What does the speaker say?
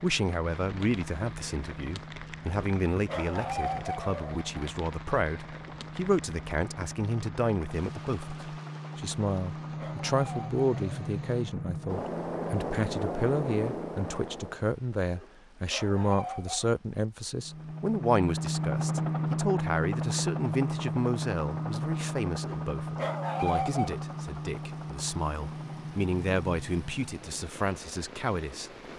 Wishing, however, really to have this interview, and having been lately elected at a club of which he was rather proud, he wrote to the Count asking him to dine with him at the Beaufort. She smiled, a trifle broadly for the occasion, I thought, and patted a pillow here and twitched a curtain there, as she remarked with a certain emphasis. When the wine was discussed, he told Harry that a certain vintage of Moselle was very famous at the Beaufort. "Like, isn't it?" said Dick, with a smile, meaning thereby to impute it to Sir Francis's cowardice,